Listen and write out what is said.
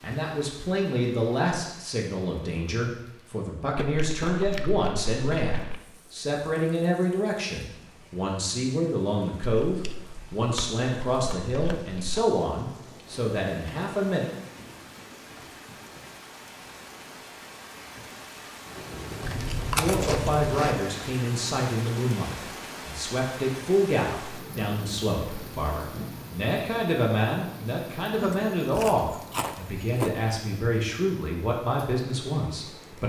and that was plainly the last signal of danger, for the Buccaneers turned at once and ran, separating in every direction, one seaward along the cove, one slant across the hill, and so on, so that in half a minute four or five riders came in sight in the moonlight, swept at full gallop down the slope. Farmer, "That kind of a man at all," and began to ask me very shrewdly what my business was.